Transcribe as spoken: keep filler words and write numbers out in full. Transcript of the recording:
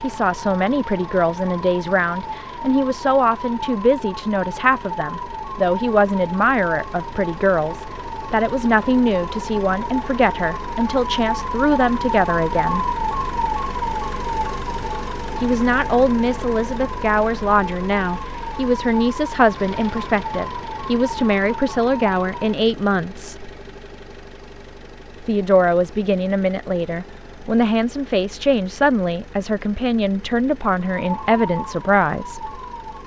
He saw so many pretty girls in a day's round, and he was so often too busy to notice half of them, though he was an admirer of pretty girls, that it was nothing new to see one and forget her until chance threw them together again. He was not old Miss Elizabeth Gower's lodger now. He was her niece's husband in prospective. He was to marry Priscilla Gower in eight months. Theodora was beginning a minute later, when the handsome face changed suddenly as her companion turned upon her in evident surprise.